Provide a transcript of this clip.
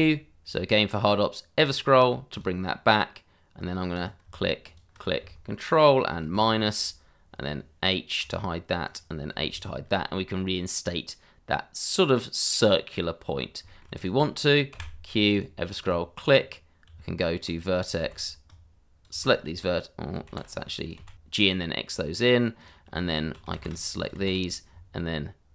So again, for hard ops, ever scroll to bring that back, and then I'm going to click, Control and minus, and then H to hide that, and then H to hide that, and we can reinstate that sort of circular point. And if we want to, Q, ever scroll, click, I can go to vertex, select these let's actually G and then X those in, and then I can select these, and then